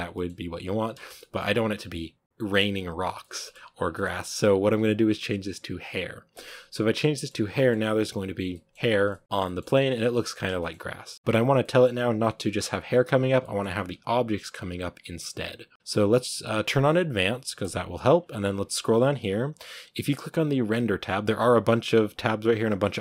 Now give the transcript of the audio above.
that would be what you want, but I don't want it to be raining rocks or grass. So what I'm going to do is change this to hair. So if I change this to hair, now there's going to be hair on the plane and it looks kind of like grass. But I want to tell it now not to just have hair coming up. I want to have the objects coming up instead. So let's turn on advanced because that will help. And then let's scroll down here. If you click on the render tab, there are a bunch of tabs right here and a bunch of